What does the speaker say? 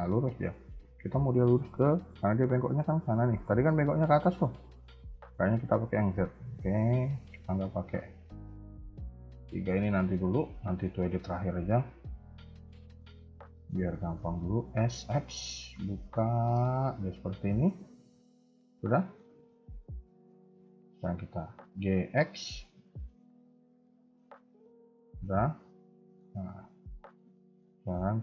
lurus ya. Kita mau dia lurus ke karena dia bengkoknya kan sana nih. Tadi kan bengkoknya ke atas tuh. Kayaknya kita pakai yang Z. Oke, kita nggak pakai 3 ini nanti dulu, nanti itu edit terakhir aja biar gampang dulu. SX buka dia seperti ini. Sudah. Sekarang kita GX. Sudah. Nah, sekarang